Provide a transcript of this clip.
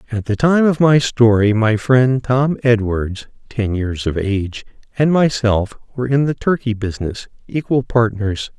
At the time of my story, my friend Tom Edwards, 10 years of age, and myself were in the turkey business, equal partners.